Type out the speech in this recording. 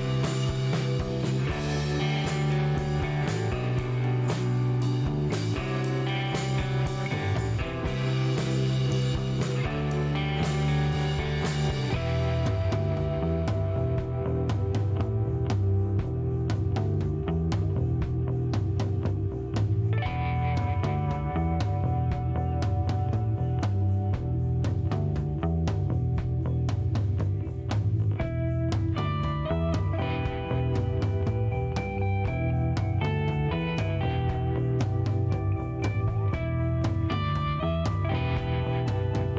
(no speech)